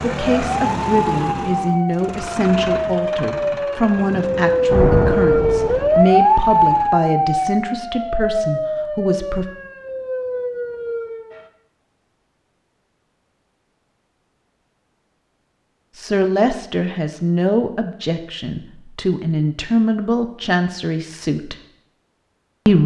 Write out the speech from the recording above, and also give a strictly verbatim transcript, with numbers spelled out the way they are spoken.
The case of thribbling is in no essential altered from one of actual occurrence made public by a disinterested person who was per Sir Leicester has no objection to an interminable chancery suit.